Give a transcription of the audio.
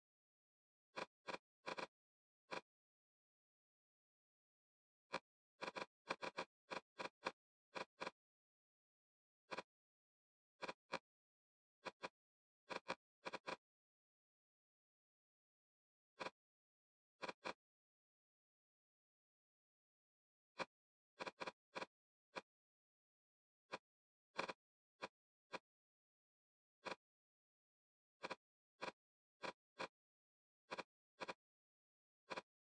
(no speech)